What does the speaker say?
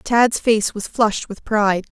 Tad's face was flushed with pride.